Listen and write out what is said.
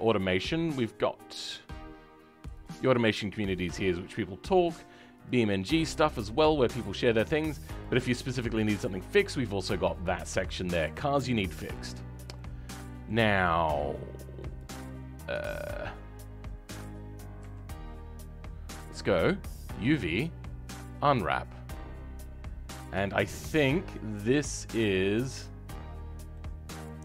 automation. We've got the automation communities here, which people talk. BeamNG stuff as well, where people share their things. But if you specifically need something fixed, we've also got that section there. Cars you need fixed. Now, let's go UV, unwrap. And I think this is